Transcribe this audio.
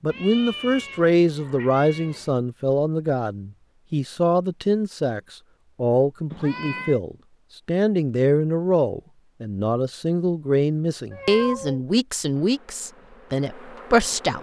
But when the first rays of the rising sun fell on the garden, he saw the tin sacks all completely filled, standing there in a row, and not a single grain missing. Days and weeks, then it burst out.